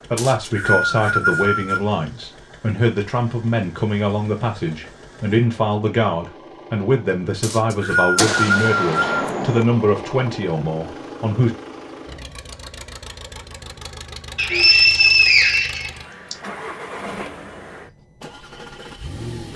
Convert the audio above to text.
At last we caught sight of the waving of lights, and heard the tramp of men coming along the passage, and in filed the guard, and with them the survivors of our would-be murderers, to the number of 20 or more, on whose...